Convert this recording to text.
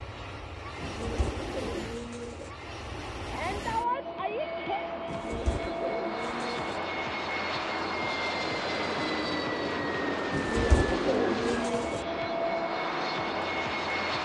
Are you kidding me?